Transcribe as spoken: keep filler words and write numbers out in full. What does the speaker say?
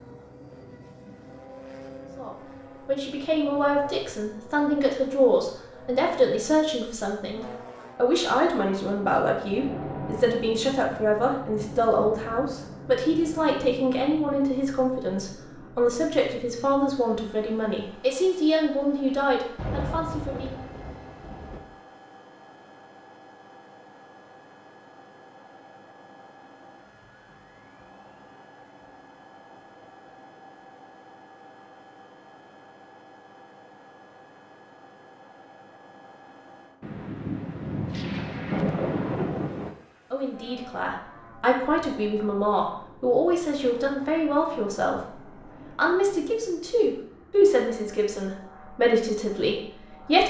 So, when she became aware of Dixon standing at her drawers and evidently searching for something. I wish I'd managed to run about like you, instead of being shut up forever in this dull old house. But he disliked taking anyone into his confidence on the subject of his father's want of ready money. It seems the young woman who died had a fancy for me. Oh indeed, Claire. I quite agree with Mamma, who always says you have done very well for yourself. And Mister Gibson too. Who said Missus Gibson? Meditatively. Yet